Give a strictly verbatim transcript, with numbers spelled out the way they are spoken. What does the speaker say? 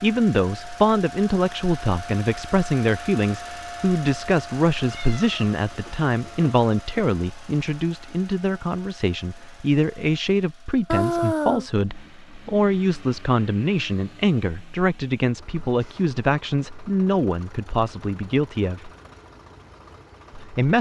Even those fond of intellectual talk and of expressing their feelings, who discussed Russia's position at the time, involuntarily introduced into their conversation either a shade of pretense and falsehood, or useless condemnation and anger directed against people accused of actions no one could possibly be guilty of. A